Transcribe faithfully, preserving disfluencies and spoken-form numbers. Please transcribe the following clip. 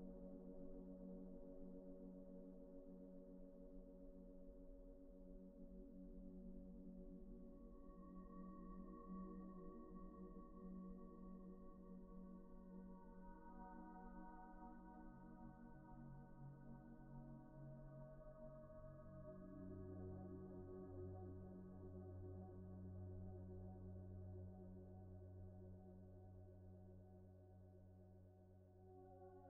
(no speech)